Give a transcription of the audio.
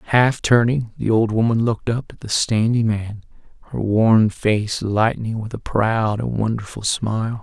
Half turning, the old woman looked up at the standing man, her worn face lightening with a proud and wonderful smile.